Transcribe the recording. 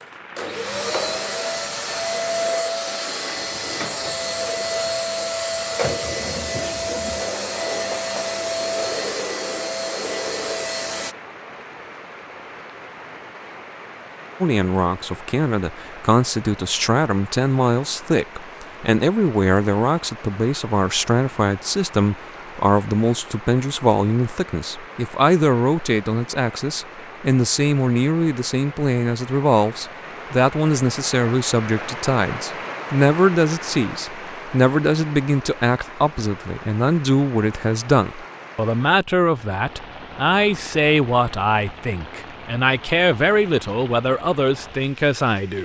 Devonian rocks of Canada constitute a stratum 10 miles thick, and everywhere the rocks at the base of our stratified system are of the most stupendous volume and thickness. If either rotate on its axis in the same or nearly the same plane as it revolves, that one is necessarily subject to tides. Never does it cease, never does it begin to act oppositely and undo what it has done. For the matter of that, I say what I think, and I care very little whether others think as I do.